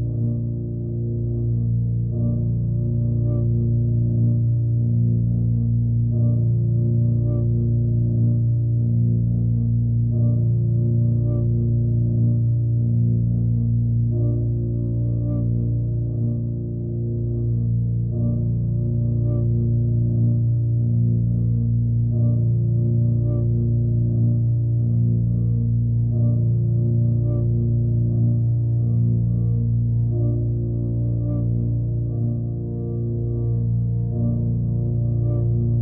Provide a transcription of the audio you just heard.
(no speech)